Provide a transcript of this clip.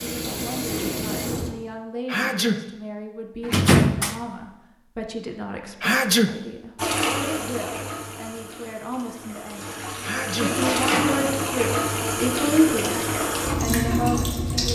The young lady to marry would be the mama, but she did not express the idea. And he sweared almost into anger. Equally good, and in a moment